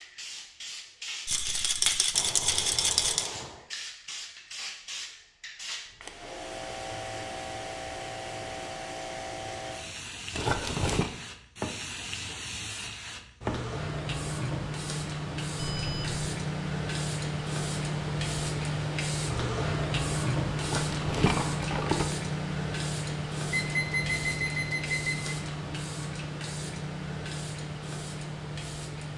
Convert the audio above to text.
(no speech)